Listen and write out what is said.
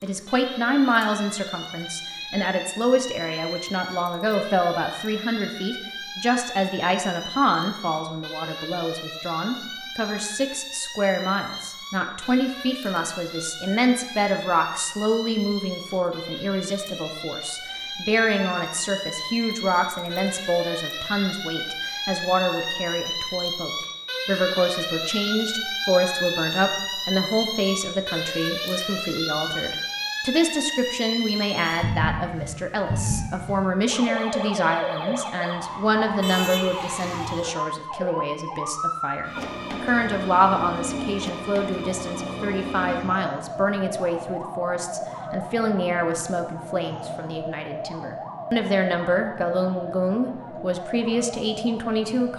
It is quite 9 miles in circumference, and at its lowest area, which not long ago fell about 300 feet, just as the ice on a pond falls when the water below is withdrawn, covers 6 square miles. Not 20 feet from us was this immense bed of rock slowly moving forward with an irresistible force, bearing on its surface huge rocks and immense boulders of tons weight, as water would carry a toy boat. River courses were changed, forests were burnt up, and the whole face of the country was completely altered. To this description we may add that of Mr. Ellis, a former missionary to these islands, and one of the number who have descended to the shores of Kilauea's abyss of fire. A current of lava on this occasion flowed to a distance of 35 miles, burning its way through the forests and filling the air with smoke and flames from the ignited timber. One of their number, Galungung, was previous to 1822